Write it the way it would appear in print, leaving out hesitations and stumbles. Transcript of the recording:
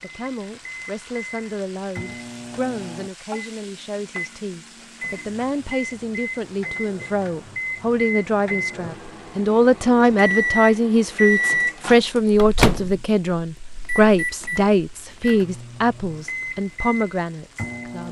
The camel, restless under the load, groans and occasionally shows his teeth, but the man paces indifferently to and fro, holding the driving strap, and all the time advertising his fruits, fresh from the orchards of the Kedron, grapes, dates, figs, apples, and pomegranates.